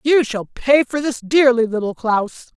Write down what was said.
You shall pay for this dearly, little Klaus."